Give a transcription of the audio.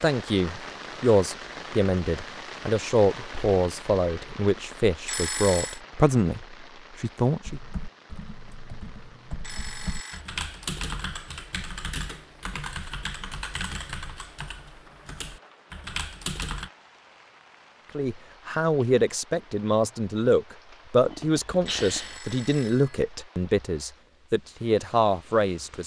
Thank you. Yours, he amended, and a short pause followed, in which fish was brought. Presently, she thought she... How he had expected Marston to look, but he was conscious that he didn't look it in bitters, that he had half raised to